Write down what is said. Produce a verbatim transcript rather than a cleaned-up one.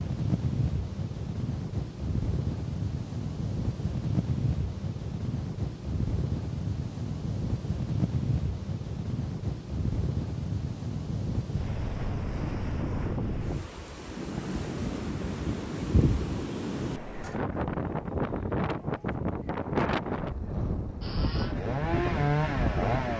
(no speech)